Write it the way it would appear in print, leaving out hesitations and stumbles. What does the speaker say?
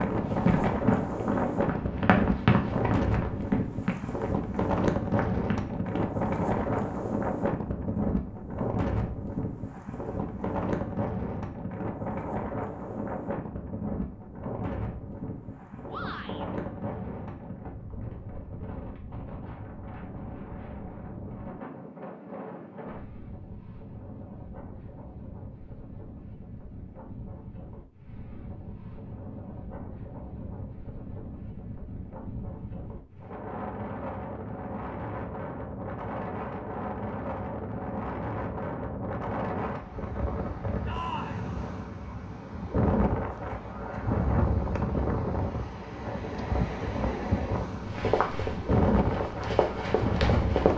(no speech)